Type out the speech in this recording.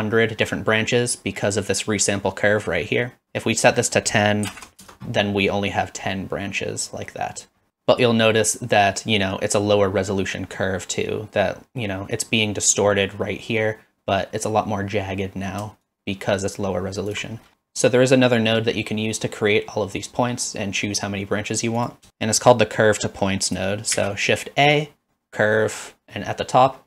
100 different branches because of this resample curve right here. If we set this to 10, then we only have 10 branches like that. But you'll notice that, you know, it's a lower resolution curve too, that, you know, it's being distorted right here, but it's a lot more jagged now because it's lower resolution. So there is another node that you can use to create all of these points and choose how many branches you want. And it's called the curve to points node. So Shift A, curve, and at the top,